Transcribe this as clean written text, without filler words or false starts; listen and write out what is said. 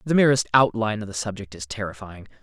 The merest outline of the subject is terrifying.